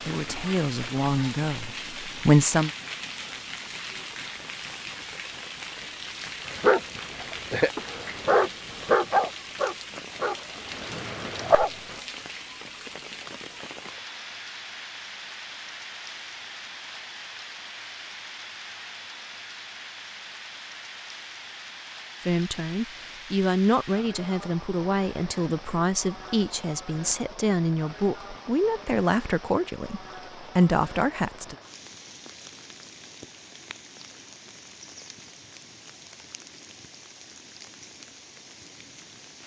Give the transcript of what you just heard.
They were tales of long ago, when some... Firm tone, you are not ready to have them put away until the price of each has been set down in your book. We met their laughter cordially, and doffed our hats to